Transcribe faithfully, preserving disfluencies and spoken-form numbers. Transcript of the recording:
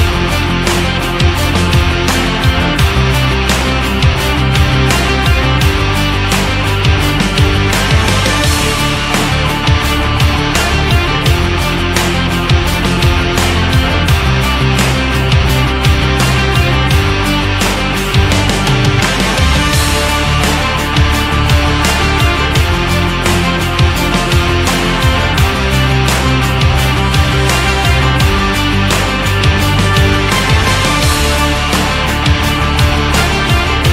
(no speech)